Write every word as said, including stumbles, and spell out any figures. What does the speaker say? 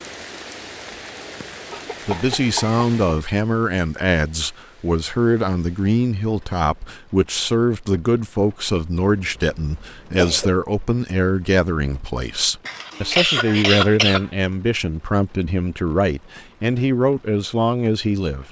The busy sound of hammer and adze was heard on the green hilltop which served the good folks of Nordstetten as their open-air gathering place. Necessity rather than ambition prompted him to write, and he wrote as long as he lived.